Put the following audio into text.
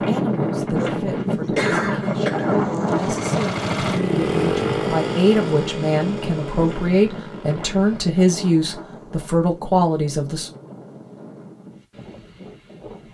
animals that are fit for domestication are necessary, by aid of which man can appropriate and turn to his use the fertile qualities of the soil.